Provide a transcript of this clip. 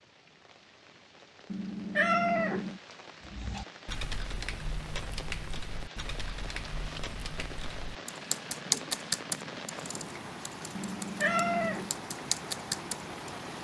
(no speech)